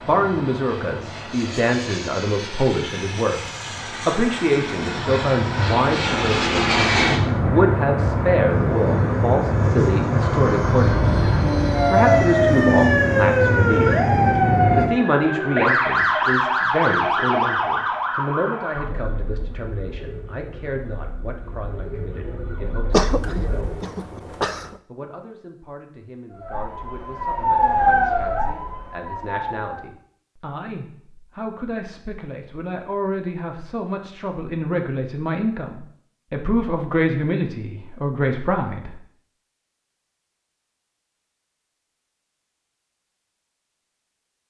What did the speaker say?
Barring the mazurkas, these dances are the most Polish of his work. Appreciation of Chopin's wide diversity would have spared the world false, silly, distorted chording. Perhaps it is too long and lacks reveal. The theme on each re-entrance is very rudimentary. From the moment I had come to this determination, I cared not what crime I committed in hopes of his known. But what others imparted to him in regard to it was supplemented by his fancy and his nationality. Aye, how could I speculate when I already have so much trouble in regulating my income? A proof of great humility or great pride.